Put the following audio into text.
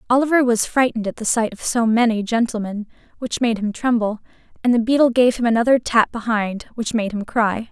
Oliver was frightened at the sight of so many gentlemen, which made him tremble, and the beetle gave him another tap behind, which made him cry.